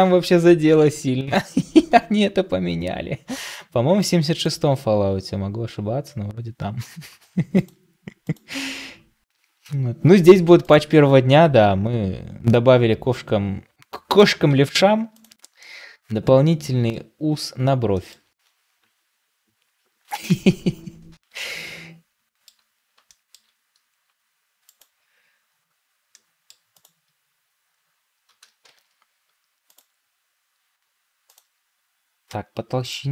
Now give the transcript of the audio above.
вообще задело сильно. Они это поменяли. По-моему, в 76-м Fallout, могу ошибаться, но вроде там. Ну, здесь будет патч первого дня, да, мы добавили кошкам-левшам дополнительный ус на бровь. Так, по толщине